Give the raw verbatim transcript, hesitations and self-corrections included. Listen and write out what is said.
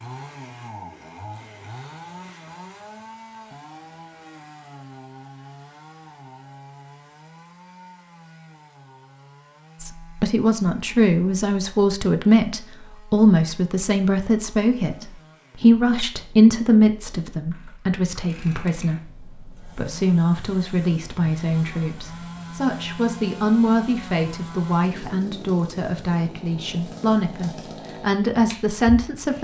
But it was not true, as I was forced to admit, almost with the same breath that spoke it. He rushed into the midst of them and was taken prisoner, but soon after was released by his own troops. Such was the unworthy fate of the wife and daughter of Diocletian, Plonica, and as the sentence of